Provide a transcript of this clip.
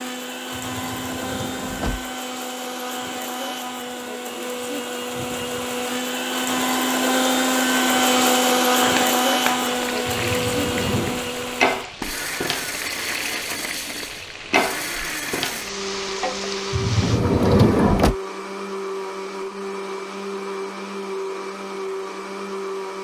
(no speech)